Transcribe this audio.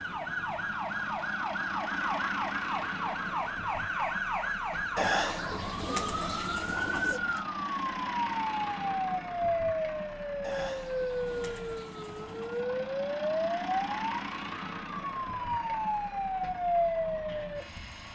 (no speech)